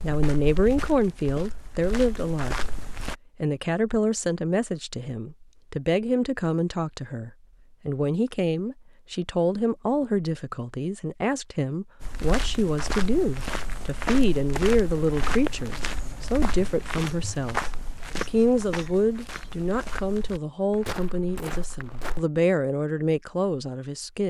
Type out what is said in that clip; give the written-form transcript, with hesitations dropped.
Now in the neighboring cornfield there lived a lark, and the caterpillar sent a message to him to beg him to come and talk to her. And when he came, she told him all her difficulties and asked him what she was to do to feed and rear the little creatures, so different from herself. The kings of the wood do not come till the whole company is assembled. The bear, in order to make clothes out of his skin,